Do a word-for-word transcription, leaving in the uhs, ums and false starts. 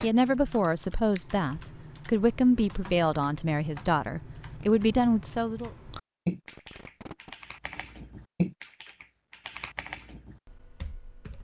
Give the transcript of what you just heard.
He had never before supposed that, could Wickham be prevailed on to marry his daughter, it would be done with so little...